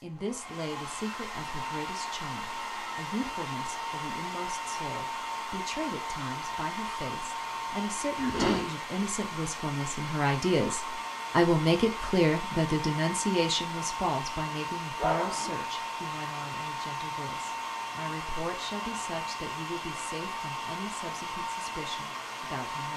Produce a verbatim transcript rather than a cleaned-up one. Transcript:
In this lay the secret of her greatest charm, a youthfulness of the inmost soul, betrayed at times by her face, and a certain tinge of innocent wistfulness in her ideas. I will make it clear that the denunciation was false by making a thorough search, he went on in a gentle voice. My report shall be such that you will be safe from any subsequent suspicion about him.